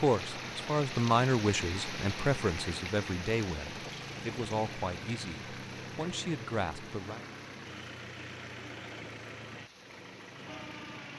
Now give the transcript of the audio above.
course, as far as the minor wishes and preferences of every day went, it was all quite easy. Once she had grasped the right